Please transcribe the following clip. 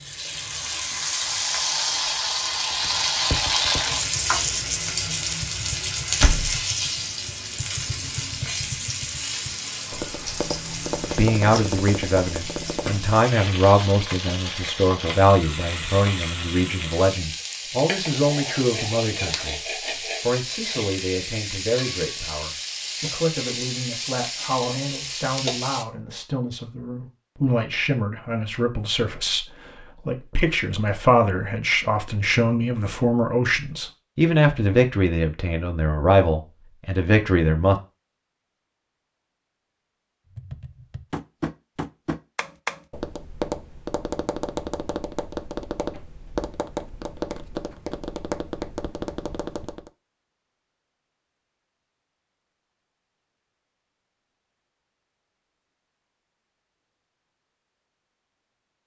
Being out of the reach of evidence, and time having robbed most of them of historical value by enthroning them in the region of legend. All this is only true of the mother country, for in Sicily they attained to very great power. The click of it leaving the flat, hollow handle sounded loud in the stillness of the room. Moonlight shimmered on its rippled surface, like pictures my father had often shown me of the former oceans. Even after the victory they obtained on their arrival, and a victory there must